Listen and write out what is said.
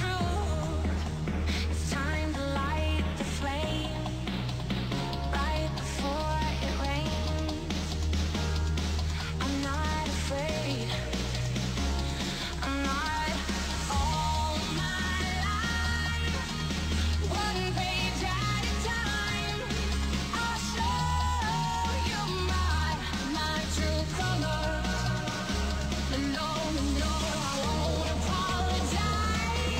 (no speech)